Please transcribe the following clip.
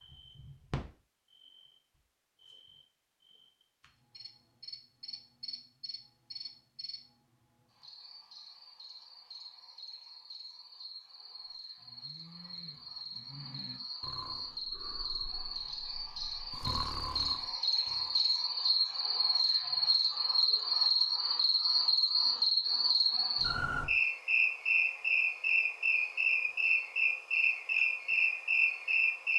(no speech)